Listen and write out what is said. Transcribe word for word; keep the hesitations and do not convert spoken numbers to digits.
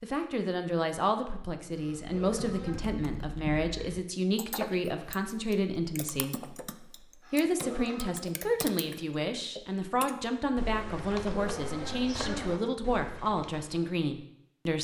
The factor that underlies all the perplexities and most of the contentment of marriage is its unique degree of concentrated intimacy. Here the supreme testing, certainly if you wish, and the frog jumped on the back of one of the horses and changed into a little dwarf all dressed in green.